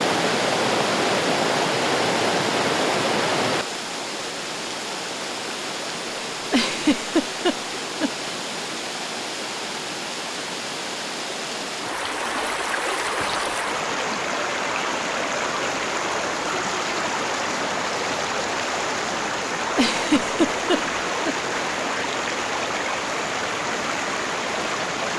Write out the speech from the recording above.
(no speech)